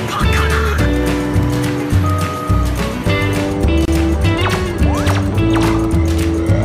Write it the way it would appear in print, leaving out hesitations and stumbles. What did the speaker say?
(no speech)